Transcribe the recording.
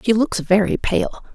He looks very pale.